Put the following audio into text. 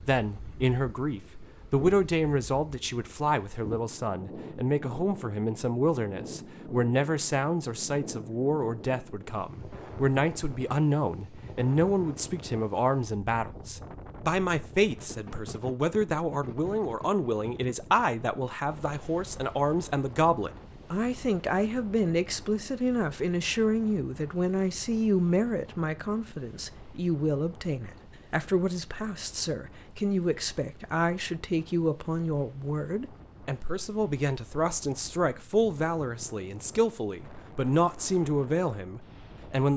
Then, in her grief, the widow dame resolved that she would fly with her little son, and make a home for him in some wilderness, where never sounds or sights of war or death would come, where knights would be unknown, and no one would speak to him of arms and battles. 'By my faith,' said Perceval, 'whether thou art willing or unwilling, it is I that will have thy horse and arms and the goblet.' 'I think I have been explicit enough in assuring you that when I see you merit my confidence you will obtain it. After what has passed, sir, can you expect I should take you upon your word?' And Perceval began to thrust and strike full valorously and skilfully, but naught seemed to avail him. And when